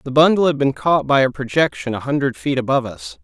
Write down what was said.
The bundle had been caught by a projection 100 feet above us.